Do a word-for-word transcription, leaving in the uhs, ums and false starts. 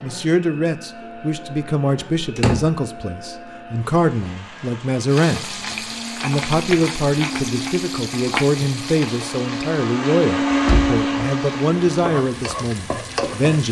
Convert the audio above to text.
Monsieur de Retz wished to become archbishop in his uncle's place, and cardinal, like Mazarin, and the popular party could with difficulty accord him favor so entirely royal. For I have but one desire at this moment, vengeance.